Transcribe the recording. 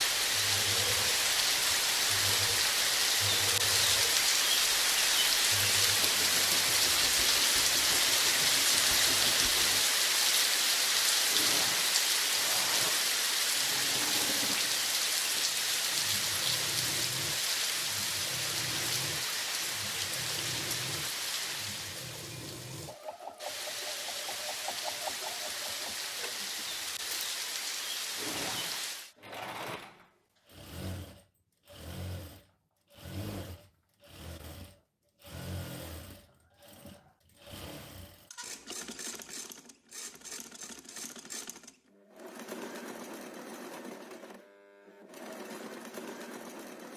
(no speech)